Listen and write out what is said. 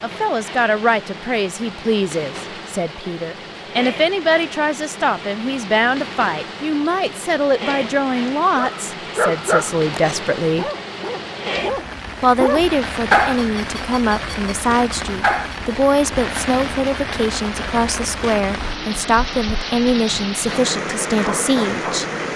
"A fellow's got a right to pray as he pleases," said Peter. "And if anybody tries to stop him, he's bound to fight." "You might settle it by drawing lots," said Cicely desperately. While they waited for the enemy to come up from the side street, the boys built snow fortifications across the square and stocked them with ammunition sufficient to stand a siege.